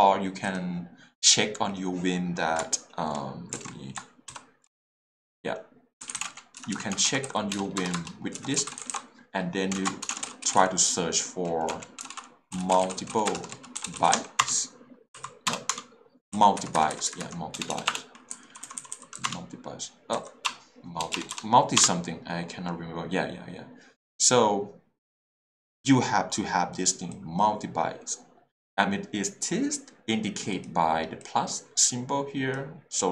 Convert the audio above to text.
or you can check on your Vim that you can check on your Vim with this, and then you try to search for multiple bytes. Multi-bytes, yeah, multi-bytes. Oh, multi something, I cannot remember. Yeah. So you have to have this thing, multi-bytes, and it is indicated by the plus symbol here. So